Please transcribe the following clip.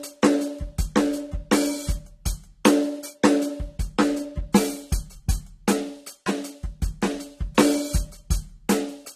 (no speech)